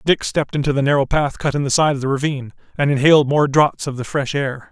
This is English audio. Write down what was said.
Dick stepped into the narrow path cut in the side of the ravine and inhaled more draughts of the fresh air.